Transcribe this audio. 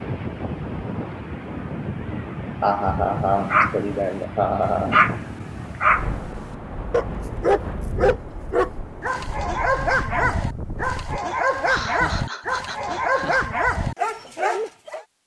Stupenda.